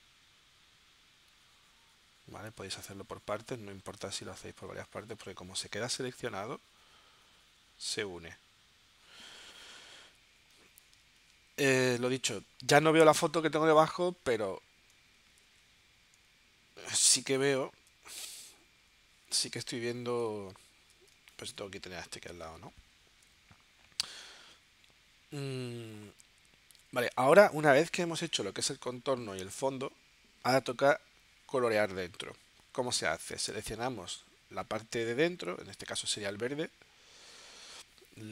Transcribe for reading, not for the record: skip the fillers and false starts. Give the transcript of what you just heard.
¿Vale? Podéis hacerlo por partes, no importa si lo hacéis por varias partes, porque como se queda seleccionado, se une. Lo dicho, ya no veo la foto que tengo debajo, pero sí que veo, sí que estoy viendo, pues tengo que tener a este aquí al lado, ¿no? Vale, ahora una vez que hemos hecho lo que es el contorno y el fondo, ahora toca colorear dentro. ¿Cómo se hace? Seleccionamos la parte de dentro, en este caso sería el verde,